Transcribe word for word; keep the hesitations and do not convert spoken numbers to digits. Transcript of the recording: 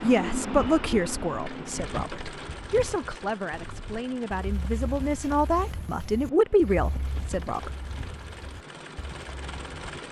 Yes, but look here, Squirrel, said Robert. You're so clever at explaining about invisibleness and all that. But and it would be real, said Robert.